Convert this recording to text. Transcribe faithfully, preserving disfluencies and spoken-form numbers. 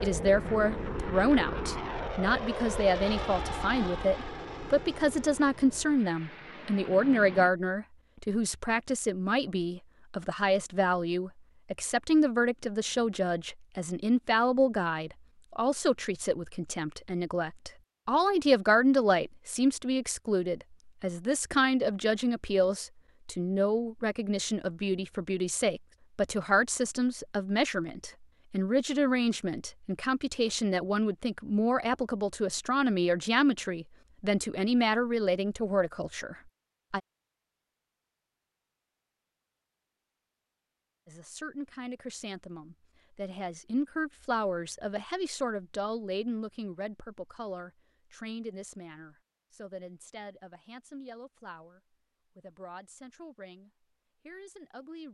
It is therefore thrown out, not because they have any fault to find with it, but because it does not concern them, and the ordinary gardener, to whose practice it might be of the highest value, accepting the verdict of the show judge as an infallible guide, also treats it with contempt and neglect. All idea of garden delight seems to be excluded, as this kind of judging appeals to no recognition of beauty for beauty's sake, but to hard systems of measurement and rigid arrangement and computation that one would think more applicable to astronomy or geometry than to any matter relating to horticulture. Is a certain kind of chrysanthemum that has incurved flowers of a heavy sort of dull, laden-looking red-purple color, trained in this manner, so that instead of a handsome yellow flower with a broad central ring, here is an ugly